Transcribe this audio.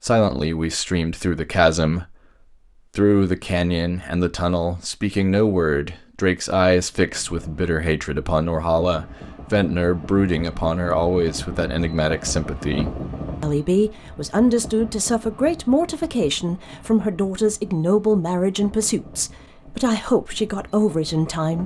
Silently we streamed through the chasm, through the canyon and the tunnel, speaking no word, Drake's eyes fixed with bitter hatred upon Norhala, Ventnor brooding upon her always with that enigmatic sympathy. Alibi was understood to suffer great mortification from her daughter's ignoble marriage and pursuits, but I hope she got over it in time.